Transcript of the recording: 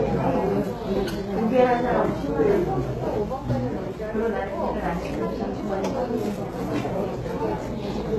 (no speech)